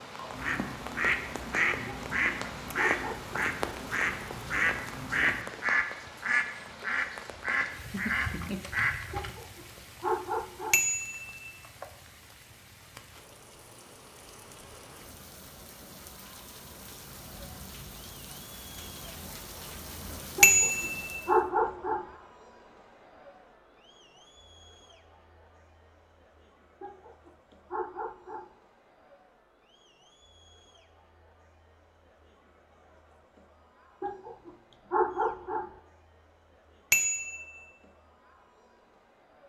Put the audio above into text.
(no speech)